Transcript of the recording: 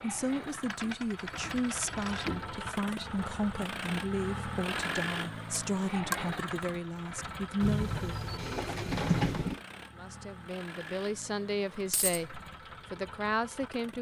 And so it was the duty of a true Spartan to fight and conquer and live or to die, striving to conquer to the very last, with no fear. Must have been the Billy Sunday of his day, for the crowds that came to